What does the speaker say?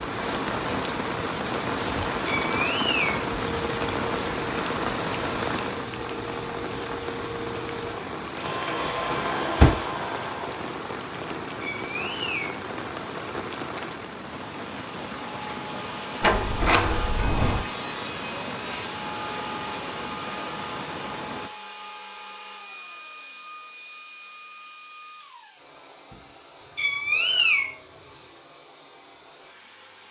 (no speech)